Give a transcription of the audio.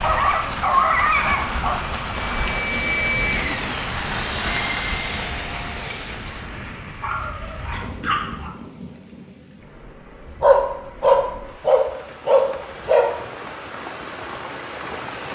(no speech)